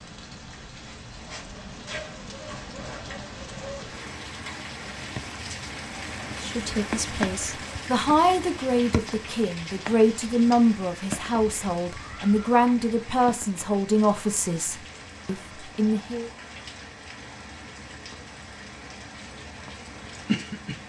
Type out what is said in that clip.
Should take his place. The higher the grade of the king, the greater the number of his household, and the grander the persons holding offices. In the hill.